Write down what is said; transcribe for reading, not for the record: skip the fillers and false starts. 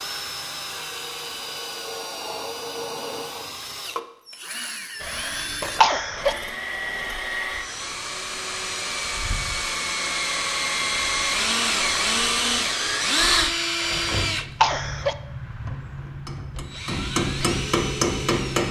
(no speech)